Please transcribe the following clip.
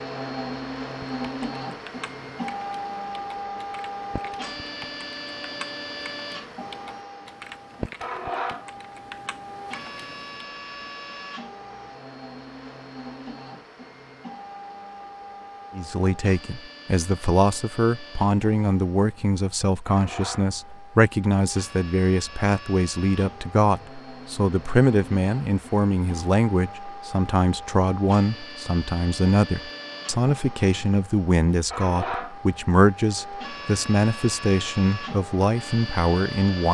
Easily taken, as the philosopher, pondering on the workings of self-consciousness, recognizes that various pathways lead up to God. So the primitive man, in forming his language, sometimes trod one, sometimes another. Personification of the wind as God, which merges this manifestation of life and power in one.